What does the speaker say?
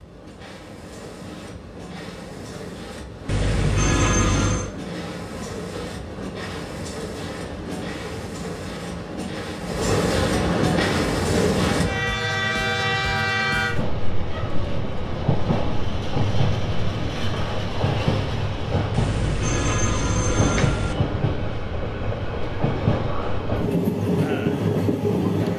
(no speech)